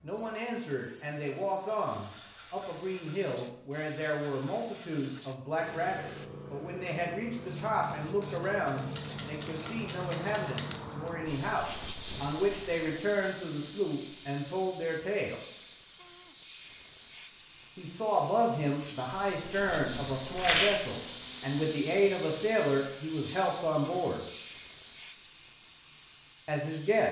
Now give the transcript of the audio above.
No one answered, and they walked on, up a green hill, where there were multitudes of black rabbits. But when they had reached the top and looked around, they could see no inhabitants, nor any house, on which they returned to the sloop and told their tale. He saw above him the high stern of a small vessel, and with the aid of a sailor he was helped on board as his guest.